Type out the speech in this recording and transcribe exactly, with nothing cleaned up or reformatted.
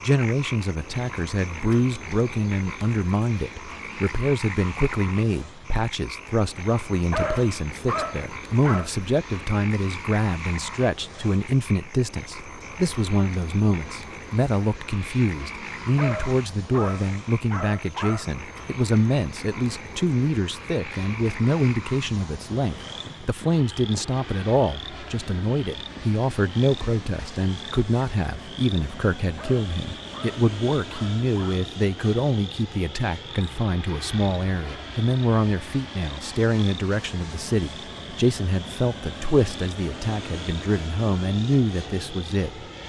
Generations of attackers had bruised, broken, and undermined it. Repairs had been quickly made, patches thrust roughly into place and fixed there, a moment of subjective time that is grabbed and stretched to an infinite distance. This was one of those moments. Meta looked confused, leaning towards the door, then looking back at Jason. It was immense, at least two meters thick, and with no indication of its length. The flames didn't stop it at all, just annoyed it. He offered no protest, and could not have, even if Kirk had killed him. It would work, he knew, if they could only keep the attack confined to a small area. The men were on their feet now, staring in the direction of the city. Jason had felt the twist as the attack had been driven home, and knew that this was it.